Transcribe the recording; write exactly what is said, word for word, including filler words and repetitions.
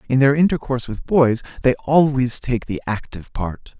In their intercourse with boys, they always take the active part.